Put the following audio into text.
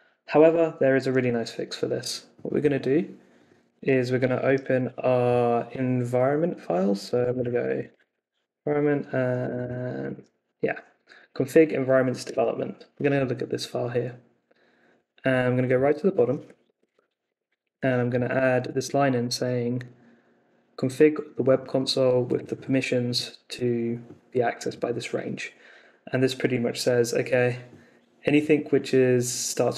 However, there is a really nice fix for this. What we're going to do is we're going to open our environment files. So I'm going to go environment and config environments development. We're going to look at this file here. And I'm going to go right to the bottom and I'm going to add this line in saying config the web console with the permissions to be accessed by this range. And this pretty much says, okay, anything which starts